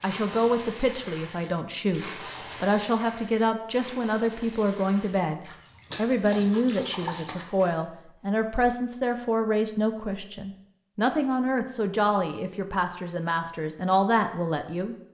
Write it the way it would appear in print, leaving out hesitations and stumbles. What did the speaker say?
I shall go with the Pytchley if I don't shoot, but I shall have to get up just when other people are going to bed. Everybody knew that she was a Trefoil, and her presence therefore raised no question. Nothing on earth so jolly if your pastors and masters and all that will let you.